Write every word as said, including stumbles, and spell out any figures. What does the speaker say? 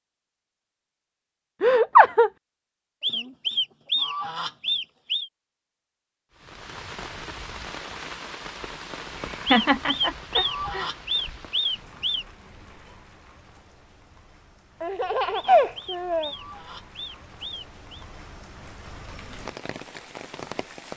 (no speech)